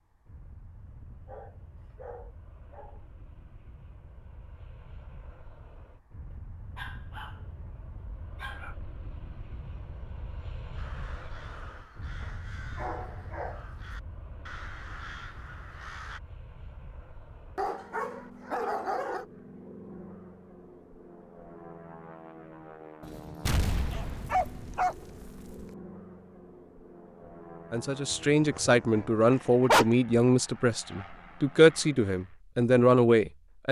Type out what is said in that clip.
And such a strange excitement to run forward to meet young Mr. Preston, to curtsy to him, and then run away.